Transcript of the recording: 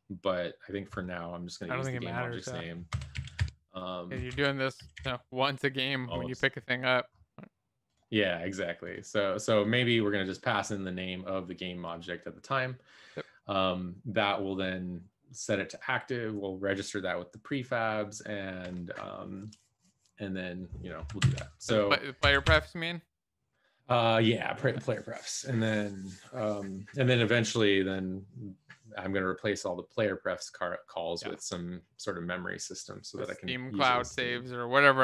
but I think for now I'm just going to use the game object's name. And you're doing this once a game when you pick a thing up. Yeah, exactly. So maybe we're going to just pass in the name of the game object at the time. Yep. That will then set it to active. We'll register that with the prefabs, and then we'll do that. So player prefs, you mean? Yeah, player prefs, and then eventually I'm going to replace all the player prefs calls with some sort of memory system so that I can Steam Cloud saves or whatever